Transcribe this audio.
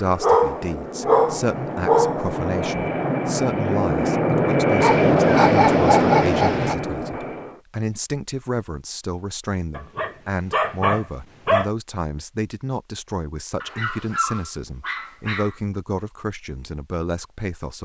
dastardly deeds, certain acts of profanation, certain lies at which those who came to us from Asia hesitated. An instinctive reverence still restrained them, and, moreover, in those times they did not destroy with such impudent cynicism, invoking the God of Christians in a burlesque pathos